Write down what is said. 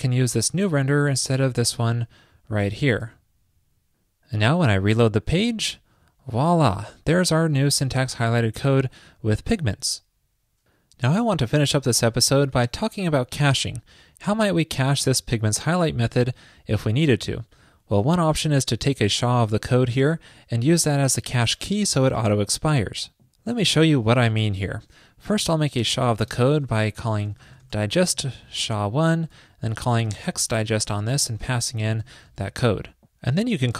can use this new renderer instead of this one right here. And now when I reload the page, voila, there's our new syntax highlighted code with pigments. Now I want to finish up this episode by talking about caching. How might we cache this pigments highlight method if we needed to? Well, one option is to take a SHA of the code here and use that as the cache key so it auto expires. Let me show you what I mean here. First, I'll make a SHA of the code by calling digest SHA1, then calling hex digest on this and passing in that code. And then you can call